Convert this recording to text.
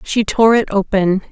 She tore it open.